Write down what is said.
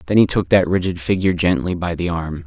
Then he took that rigid figure gently by the arm.